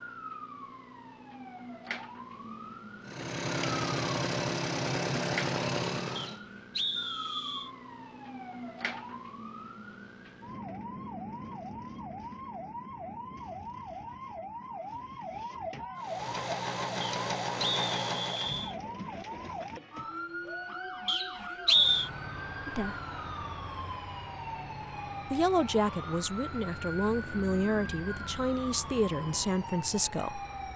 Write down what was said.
The Yellow Jacket was written after long familiarity with the Chinese theater in San Francisco.